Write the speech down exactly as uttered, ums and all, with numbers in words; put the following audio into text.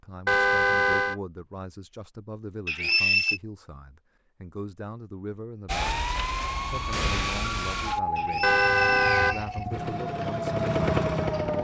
Kai was spent in a great wood that rises just above the village and climbs the hillside and goes down to the river in the valley. Such another long, lovely valley range. Laugh and twist a look at one side.